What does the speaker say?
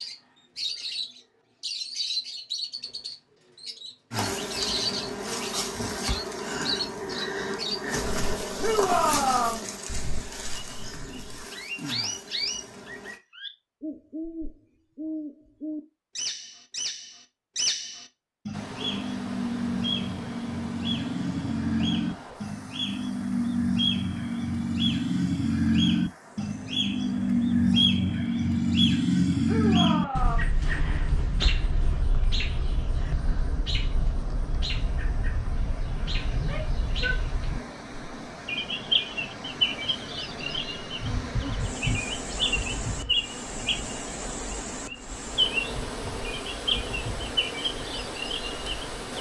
(no speech)